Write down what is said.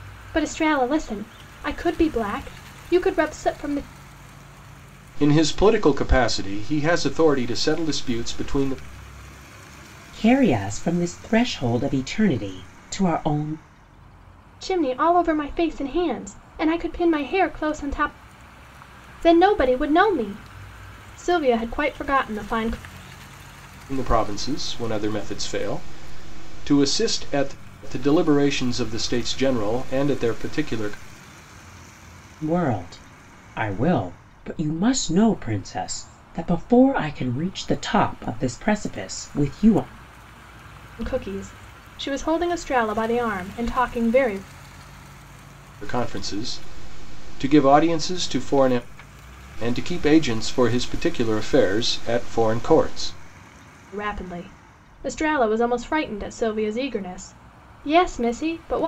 But Estralla, listen. I could be black. You could rub soot from the... In his political capacity, he has authority to settle disputes between the... Carry us from this threshold of eternity to our own... Chimney all over my face and hands, and I could pin my hair close on top... Then nobody would know me. Sylvia had quite forgotten the fine... in the provinces, when other methods fail, to assist at the deliberations of the States General and at their particular... world. I will, but you must know, Princess, that before I can reach the top of this precipice with you on... Cookies. She was holding Estralla by the arm and talking very... conferences, to give audiences to foreign... and to keep agents for his particular affairs at foreign courts. Rapidly. Estralla was almost frightened at Sylvia's eagerness. Yes, Missy, but what...